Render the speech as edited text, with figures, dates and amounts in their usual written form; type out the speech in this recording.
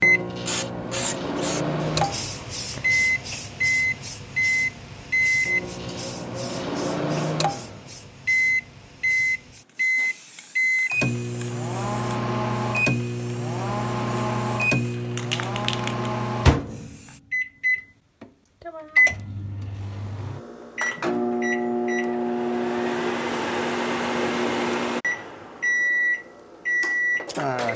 Tamam.